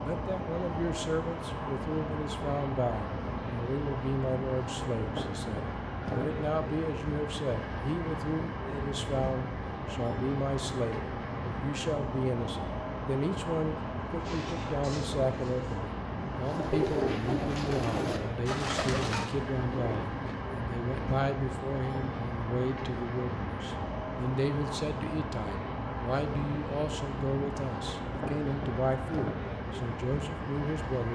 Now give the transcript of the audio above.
Let that one of your servants with whom it is found bow, and we will be my Lord's slaves, he said. Let it now be as you have said. He with whom it is found shall be my slave. You shall be innocent. Then each one quickly took down his sack and opened it. All the people were moving around while David stood in Kidron Valley, and they went by before him on the way to the wilderness. Then David said to Ittai, Why do you also go with us? I came in to buy food. So Joseph knew his brother